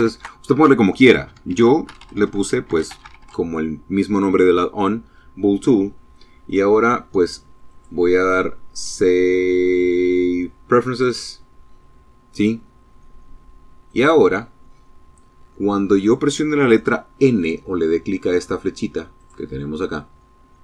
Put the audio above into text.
Entonces, usted pone como quiera. Yo le puse, pues, como el mismo nombre del add-on, Bull Tool. Y ahora, pues, voy a dar Save Preferences. ¿Sí? Y ahora, cuando yo presione la letra N o le dé clic a esta flechita que tenemos acá,